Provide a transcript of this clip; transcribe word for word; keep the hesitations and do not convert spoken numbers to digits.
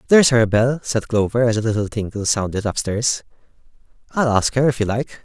"There's her bell," said Clover as a little tinkle sounded upstairs. "I'll ask her if you like."